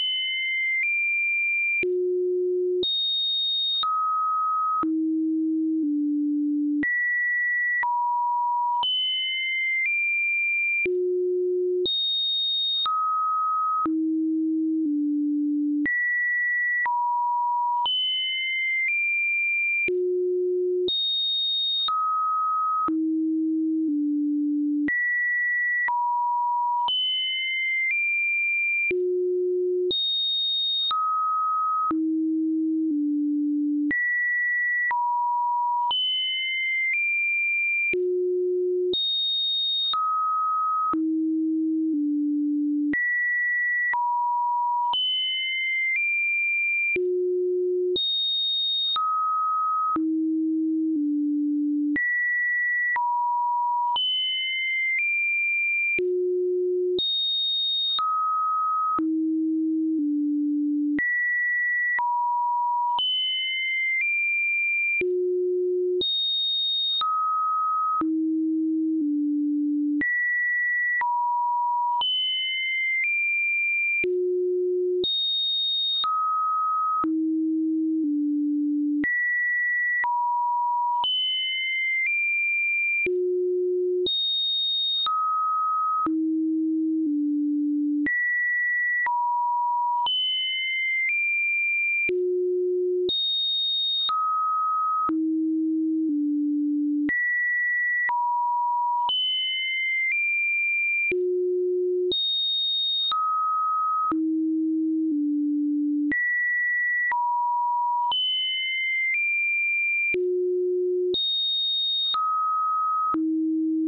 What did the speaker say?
(no speech)